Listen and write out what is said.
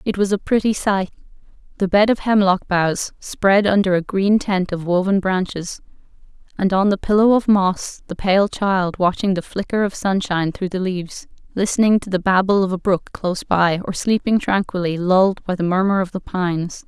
It was a pretty sight. The bed of hemlock boughs spread under a green tent of woven branches, and on the pillow of moss the pale child watching the flicker of sunshine through the leaves, listening to the babble of a brook close by, or sleeping tranquilly, lulled by the murmur of the pines.